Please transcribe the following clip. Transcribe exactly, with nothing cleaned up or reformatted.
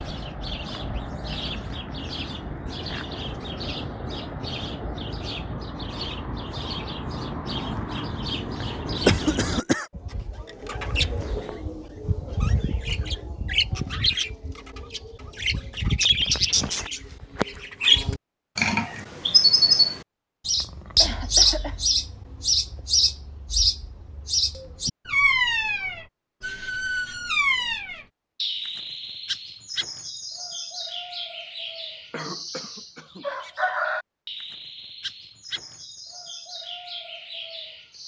(no speech)